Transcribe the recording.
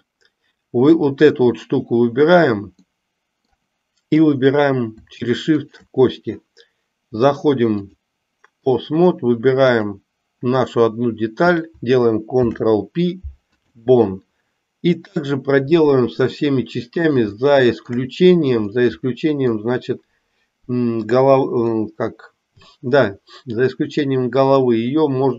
Вот эту вот штуку выбираем. И выбираем через Shift кости. Заходим в POS-мод, выбираем нашу одну деталь, делаем Ctrl-P, Bone. И также проделываем со всеми частями за исключением, значит, за исключением головы. Ее можно